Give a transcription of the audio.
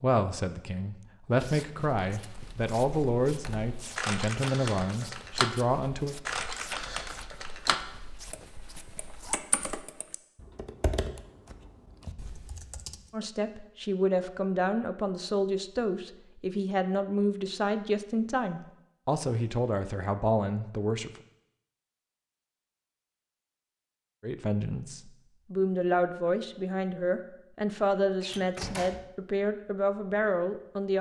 "Well," said the king, "let's make a cry, that all the lords, knights, and gentlemen of arms should draw unto it." One step, she would have come down upon the soldier's toes, if he had not moved aside just in time. Also he told Arthur how Balin, the worshipful, great vengeance, boomed a loud voice behind her, and Father de Smet's head appeared above a barrel on the